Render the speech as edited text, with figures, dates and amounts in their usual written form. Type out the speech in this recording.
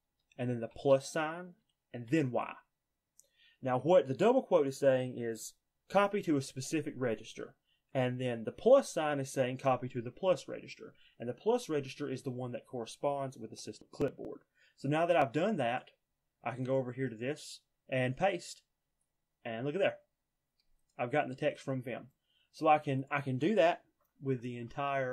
and then the plus sign, and then Y. Now what the double quote is saying is copy to a specific register. And then the plus sign is saying copy to the plus register. And the plus register is the one that corresponds with the system clipboard. So now that I've done that, I can go over here to this and paste. And look at there. I've gotten the text from Vim. So I can do that with the entire